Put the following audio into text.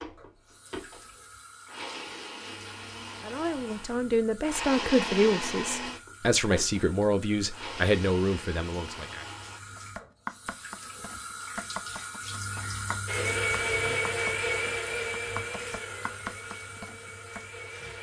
And I went on doing the best I could for the horses. As for my secret moral views, I had no room for them amongst my actions.